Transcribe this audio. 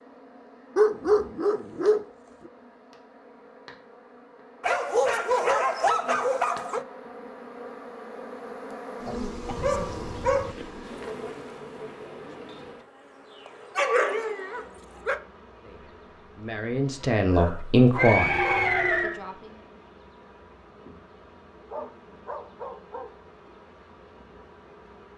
Marion Stanlock inquired.